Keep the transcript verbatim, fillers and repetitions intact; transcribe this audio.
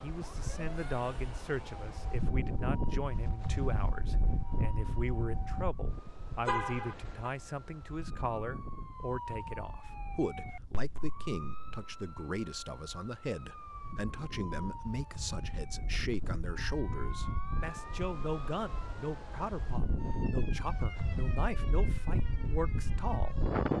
He was to send the dog in search of us if we did not join him in two hours, and if we were in trouble, I was either to tie something to his collar or take it off. Hood, like the king, touched the greatest of us on the head, and touching them make such heads shake on their shoulders. Master Joe, no gun, no powder pop, no chopper, no knife, no fight works tall.